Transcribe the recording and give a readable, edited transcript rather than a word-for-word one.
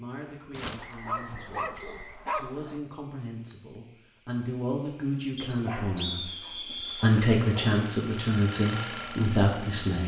admire the Creator for His works, to us incomprehensible, and do all the good you can upon us, and take the chance of eternity without dismay.